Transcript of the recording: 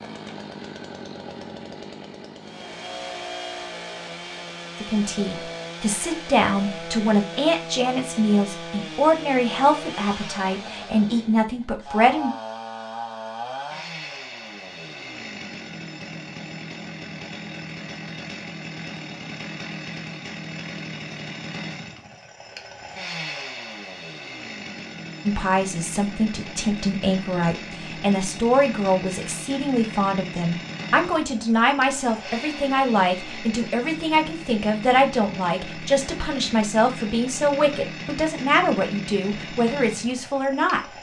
To sit down to one of Aunt Janet's meals in ordinary health and appetite and eat nothing but bread and pies is something to tempt an anchorite, and the Story Girl was exceedingly fond of them. I'm going to deny myself everything I like and do everything I can think of that I don't like, just to punish myself for being so wicked. It doesn't matter what you do, whether it's useful or not.